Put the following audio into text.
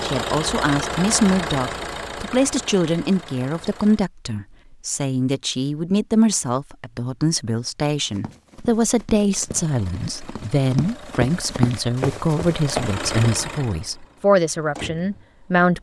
She had also asked Miss Murdoch to place the children in care of the conductor, saying that she would meet them herself at the Houghtonsville station. There was a dazed silence. Then Frank Spencer recovered his wits and his voice. For this eruption, Mount